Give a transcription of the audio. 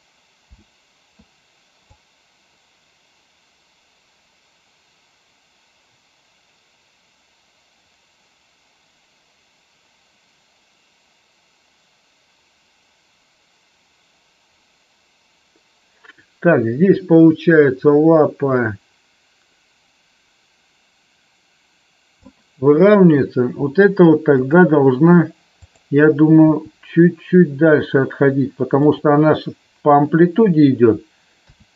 Так, здесь получается лапа выравнивается. Вот это вот тогда должна, я думаю, чуть-чуть дальше отходить, потому что она по амплитуде идет.